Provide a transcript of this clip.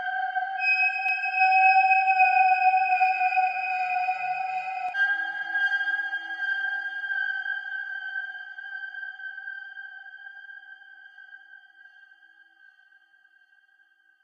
(no speech)